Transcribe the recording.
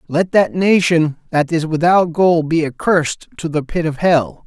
Let that nation that is without goal be accursed to the pit of hell.